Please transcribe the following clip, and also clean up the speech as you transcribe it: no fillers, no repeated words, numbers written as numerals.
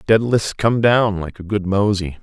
Deadlifts come down like a good mosey.